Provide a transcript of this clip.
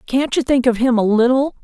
Can't you think of him a little?